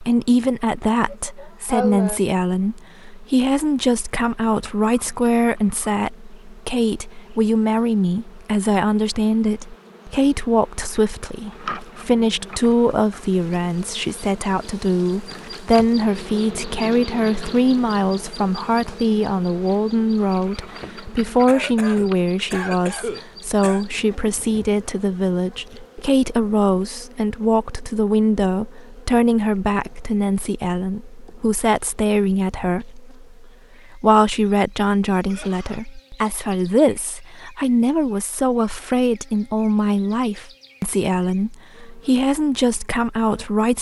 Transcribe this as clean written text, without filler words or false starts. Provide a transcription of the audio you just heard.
And even at that, said Nancy Ellen, he hasn't just come out right square and said, "Kate, will you marry me?" As I understand it. Kate walked swiftly, finished 2 of the errands she set out to do. Then her feet carried her 3 miles from Hartley on the Walden Road before she knew where she was, so she proceeded to the village. Kate arose and walked to the window, turning her back to Nancy Ellen, who sat staring at her, while she read John Jardin's letter. "As for this, I never was so afraid in all my life, Nancy Ellen. He hasn't just come out right